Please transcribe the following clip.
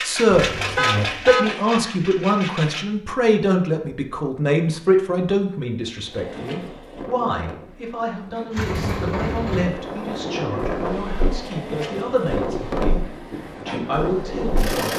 Sir, let me ask you but one question, and pray don't let me be called names for it, for I don't mean disrespectfully. Why, if I have done amiss, am I not left to be discharged by your housekeeper as the other maids have been? I will tell you.